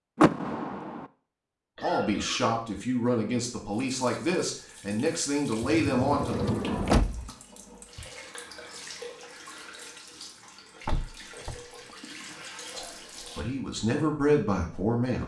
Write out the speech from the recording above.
I'll be shocked if you run against the police like this, and next thing to lay them onto them. But he was never bred by a poor man.